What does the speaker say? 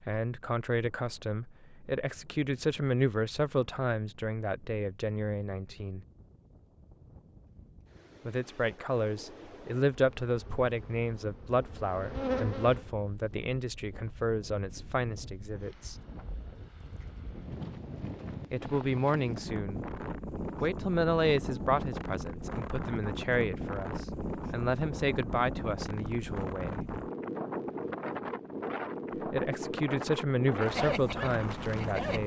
and, contrary to custom, it executed such a maneuver several times during that day of January 19. With its bright colors, it lived up to those poetic names of blood flower and blood foam that the industry confers on its finest exhibits. It will be morning soon. Wait till Menelaus has brought his presents and put them in the chariot for us, and let him say goodbye to us in the usual way. It executed such a maneuver several times during that day